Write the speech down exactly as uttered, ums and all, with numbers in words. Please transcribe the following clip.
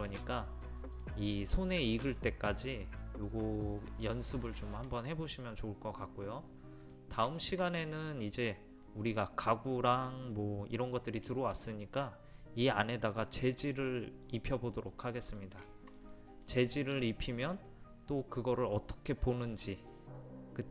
그러니까 이 손에 익을 때까지 요거 연습을 좀 한번 해보시면 좋을 것 같고요. 다음 시간에는 이제 우리가 가구랑 뭐 이런 것들이 들어왔으니까 이 안에다가 재질을 입혀 보도록 하겠습니다. 재질을 입히면 또 그거를 어떻게 보는지